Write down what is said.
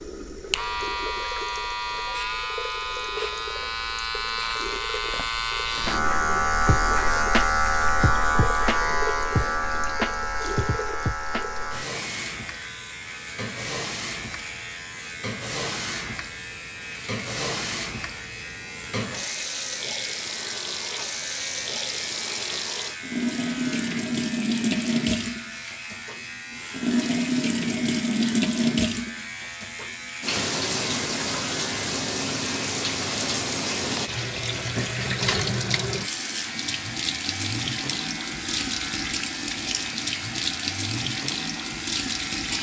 (no speech)